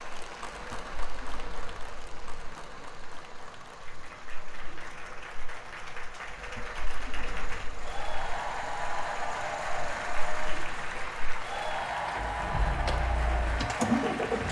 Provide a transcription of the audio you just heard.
(no speech)